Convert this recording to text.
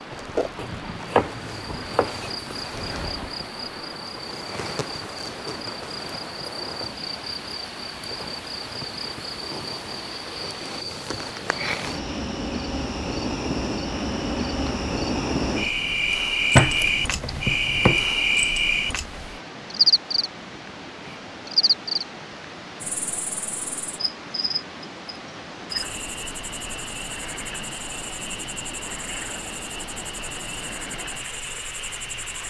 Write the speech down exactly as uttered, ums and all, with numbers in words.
(no speech)